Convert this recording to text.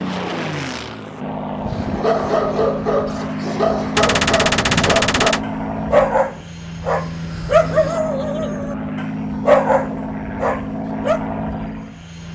(no speech)